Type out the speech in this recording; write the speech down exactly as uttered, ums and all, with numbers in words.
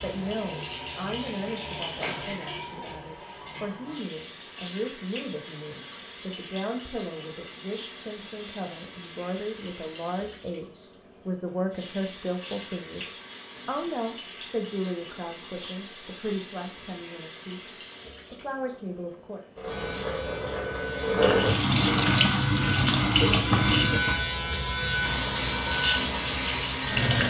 But no, I'm in earnest about that pillow, he added, for he knew, and Ruth knew that he knew, that the brown pillow with its rich crimson cover embroidered with a large H was the work of her skillful fingers. Oh no, said Julia Cloud quickly, the pretty flush coming in her cheek. The flower table, of course.